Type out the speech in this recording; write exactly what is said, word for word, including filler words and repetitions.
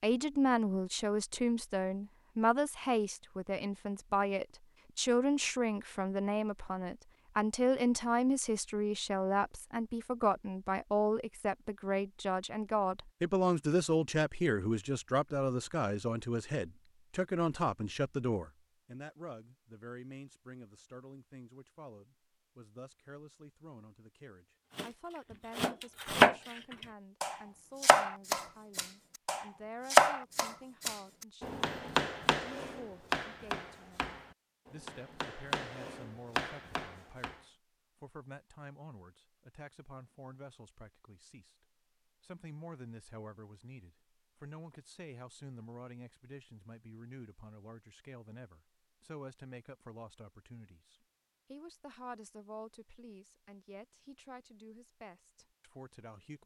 Aged man will show his tombstone, mothers haste with their infants by it, children shrink from the name upon it, until in time his history shall lapse and be forgotten by all except the great Judge and God. It belongs to this old chap here who has just dropped out of the skies onto his head, took it on top and shut the door. And that rug, the very mainspring of the startling things which followed, was thus carelessly thrown onto the carriage. I followed the bend of his poor shrunken hand, and saw him in the tiling, and there I felt something hard and shaky, and forth and gave it to him. This step apparently had some moral effect upon the pirates, for from that time onwards, attacks upon foreign vessels practically ceased. Something more than this, however, was needed, for no one could say how soon the marauding expeditions might be renewed upon a larger scale than ever, so as to make up for lost opportunities. He was the hardest of all to please, and yet he tried to do his best. Forts at Alhucemas